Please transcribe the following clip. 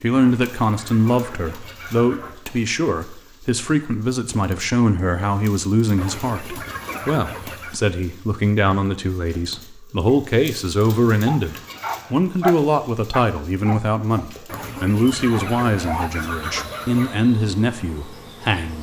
She learned that Coniston loved her, though, to be sure, his frequent visits might have shown her how he was losing his heart. "Well," said he, looking down on the two ladies, "the whole case is over and ended. One can do a lot with a title, even without money, and Lucy was wise in her generation. And his nephew hanged.